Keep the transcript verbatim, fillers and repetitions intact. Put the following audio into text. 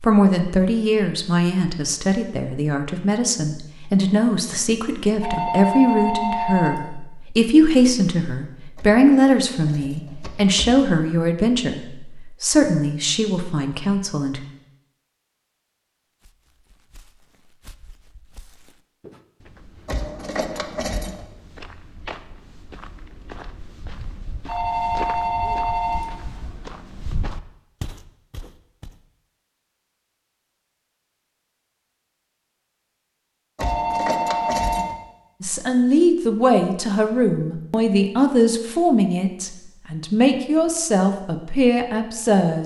For more than thirty years, my aunt has studied there the art of medicine and knows the secret gift of every root and herb. If you hasten to her, bearing letters from me, and show her your adventure, certainly she will find counsel and and lead the way to her room, avoid the others forming it, and make yourself appear absurd.